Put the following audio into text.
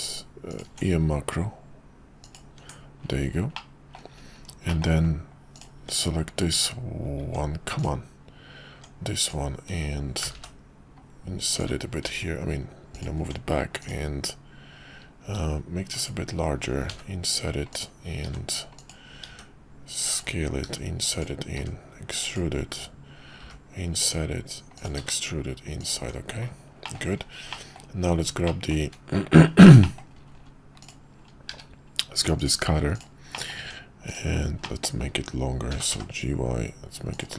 EM macro. There you go. And then select this one, come on, this one, and set it a bit here. I mean, move it back and make this a bit larger, insert it and scale it, insert it in, extrude it, insert it and extrude it inside. Okay, good. Now let's grab the let's grab this cutter and let's make it longer. So GY, let's make it